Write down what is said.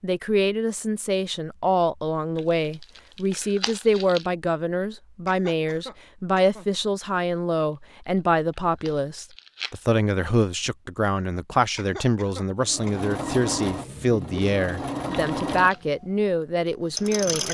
They created a sensation all along the way, received as they were by governors, by mayors, by officials high and low, and by the populace. The thudding of their hooves shook the ground, and the clash of their timbrels and the rustling of their thyrsi filled the air. Them to back it knew that it was merely